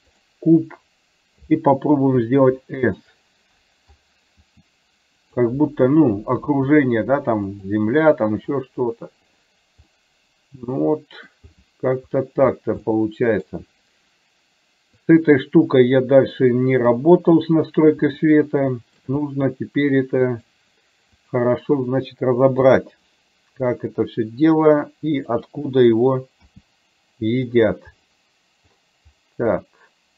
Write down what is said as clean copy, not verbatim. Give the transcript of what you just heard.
куб и попробуем сделать S. Как будто, ну, окружение, да, там земля, там еще что-то. Ну вот, как-то так-то получается. С этой штукой я дальше не работал с настройкой света. Нужно теперь это хорошо, значит, разобрать, как это все дело и откуда его едят. Так,